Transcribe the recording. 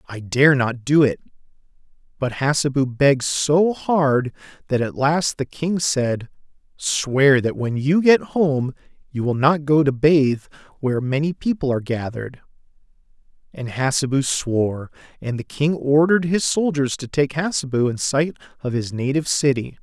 I dare not do it." But Hassebu begged so hard that at last the king said, "Swear that when you get home you will not go to bathe where many people are gathered." And Hassebu swore, and the king ordered his soldiers to take Hassebu in sight of his native city.